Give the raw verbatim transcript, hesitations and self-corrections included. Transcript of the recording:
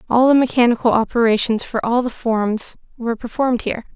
All the mechanical operations for all the forms were performed here.